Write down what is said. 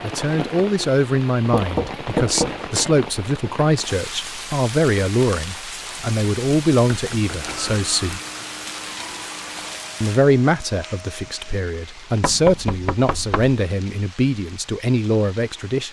I turned all this over in my mind because the slopes of Little Christchurch are very alluring, and they would all belong to Eva so soon. In the very matter of the Fixed Period, and certainly would not surrender him in obedience to any law of extradition.